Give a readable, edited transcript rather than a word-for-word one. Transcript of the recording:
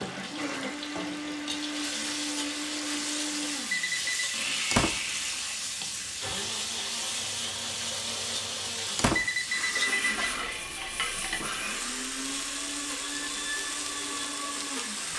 (no speech)